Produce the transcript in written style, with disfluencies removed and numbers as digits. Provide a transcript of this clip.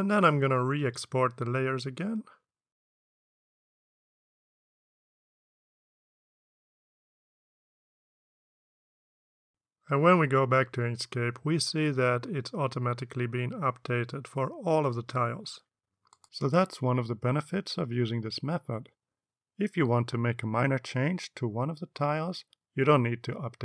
And then I'm gonna re-export the layers again. And when we go back to Inkscape, we see that it's automatically being updated for all of the tiles. So that's one of the benefits of using this method. If you want to make a minor change to one of the tiles, you don't need to update